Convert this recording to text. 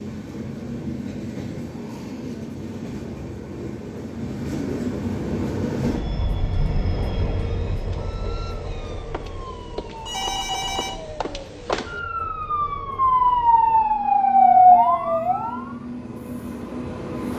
(no speech)